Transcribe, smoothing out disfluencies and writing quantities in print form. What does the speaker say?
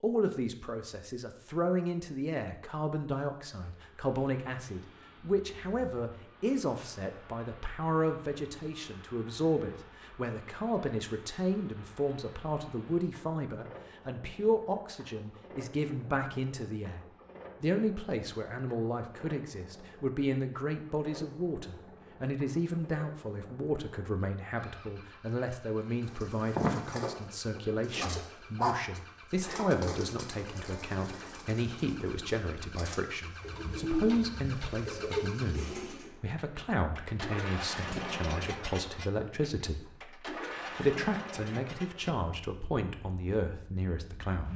All of these processes are throwing into the air carbon dioxide, carbonic acid, which, however, is offset by the power of vegetation to absorb it, where the carbon is retained and forms a part of the woody fibre, and pure oxygen is given back into the air. The only place where animal life could exist would be in the great bodies of water, and it is even doubtful if water could remain habitable unless there were means provided for constant circulation, motion. This, however, does not take into account any heat that was generated by friction. Suppose in the place of the moon, we have a cloud containing a static charge of positive electricity. It attracts a negative charge to a point on the Earth nearest the cloud.